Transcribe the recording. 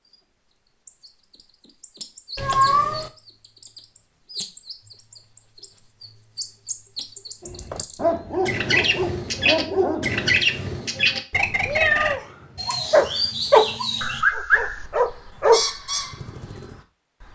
(no speech)